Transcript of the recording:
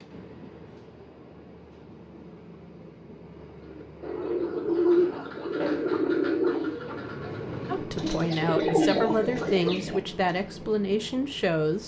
To point out several other things which that explanation shows,